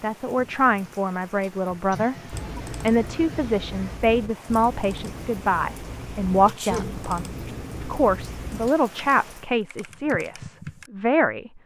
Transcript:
That's what we're trying for, my brave little brother." And the two physicians bade the small patients goodbye and walked out upon the street. Of course, the little chap's case is serious. Very.